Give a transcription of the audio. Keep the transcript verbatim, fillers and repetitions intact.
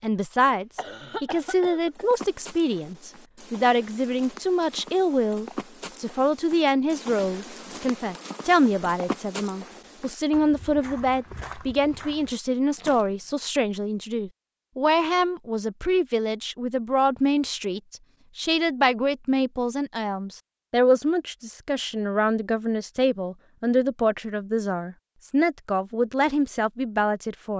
And besides, he considered it most expedient, without exhibiting too much ill will, to follow to the end his rôle, to confess. "Tell me about it," said the monk, who, sitting on the foot of the bed, began to be interested in a story so strangely introduced. Wareham was a pretty village with a broad main street, shaded by great maples and elms. There was much discussion around the governor's table under the portrait of the Tsar. Snetkov would let himself be balloted for.